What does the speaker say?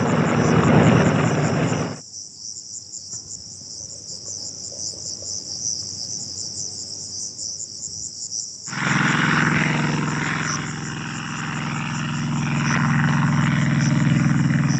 (no speech)